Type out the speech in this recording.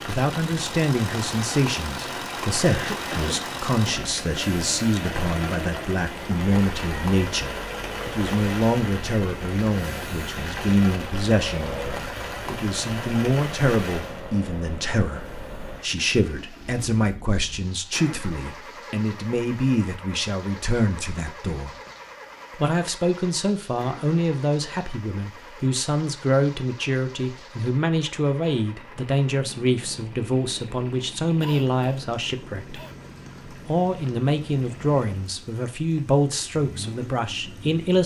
Without understanding her sensations, Cosette was conscious that she was seized upon by that black enormity of nature. It was no longer terror alone which was gaining possession of her. It was something more terrible even than terror. She shivered. Answer my questions truthfully, and it may be that we shall return to that door. Well, I have spoken so far only of those happy women whose sons grow to maturity and who manage to evade the dangerous reefs of divorce upon which so many lives are shipwrecked, or in the making of drawings with a few bold strokes of the brush, in illustration